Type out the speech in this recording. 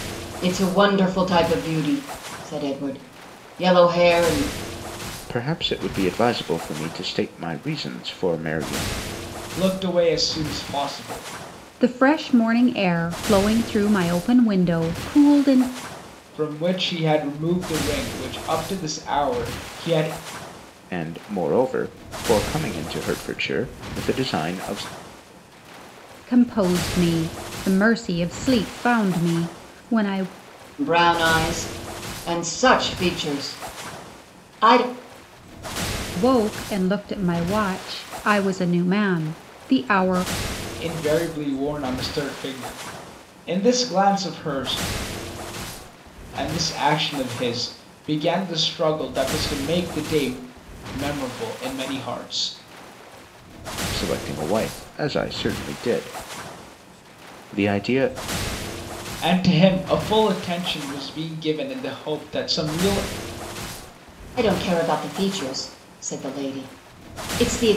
It's a wonderful type of beauty, said Edward. Yellow hair and... Perhaps it would be advisable for me to state my reasons for marrying. Looked away as soon as possible. The fresh morning air flowing through my open window cooled and... From which he had removed the ring which up to this hour he had... And, moreover, for coming into Hertfordshire with the design of... Composed me. The mercy of sleep found me. When I... Brown eyes, and such features. I woke and looked at my watch. I was a new man. The hour invariably worn on the stirred figure. In this glance of hers, and this action of his, began the struggle that was to make the day memorable in many hearts. Selecting a wife, as I certainly did. The idea... And to him, a full attention was being given in the hope that some real... I don't care about the features, said the lady. It's the